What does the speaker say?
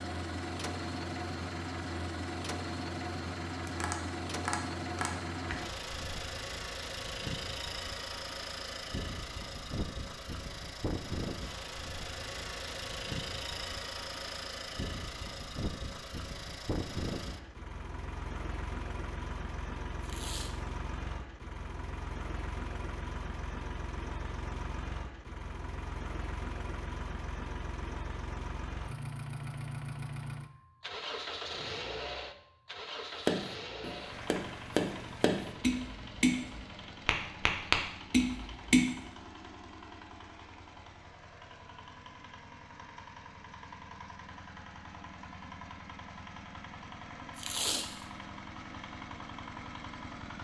(no speech)